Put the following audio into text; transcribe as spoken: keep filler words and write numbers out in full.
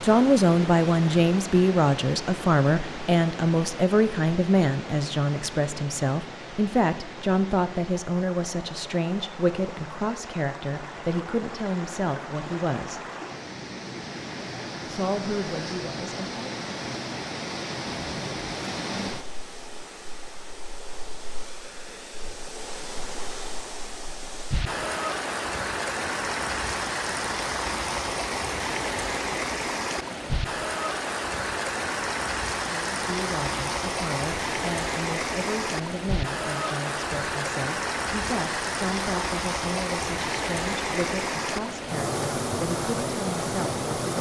John was owned by one James B. Rogers, a farmer, and a most every kind of man, as John expressed himself. In fact, John thought that his owner was such a strange, wicked, and cross character that he couldn't tell himself what he was. Saul heard what he was, and Rogers, a farmer, and almost every kind of man, as John expressed himself. In fact, John thought that his owner was such a strange, wicked, and cross character that he couldn't tell himself what he was.